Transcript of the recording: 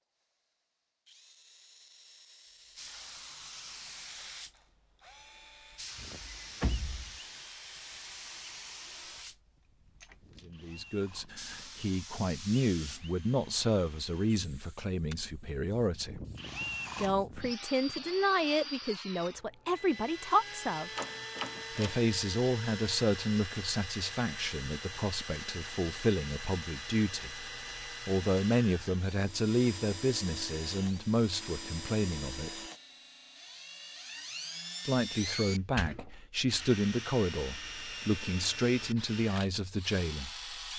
These goods he quite knew would not serve as a reason for claiming superiority. Don't pretend to deny it, because you know it's what everybody talks of. Their faces all had a certain look of satisfaction at the prospect of fulfilling a public duty, although many of them had had to leave their businesses and most were complaining of it. Slightly thrown back, she stood in the corridor, looking straight into the eyes of the jailer.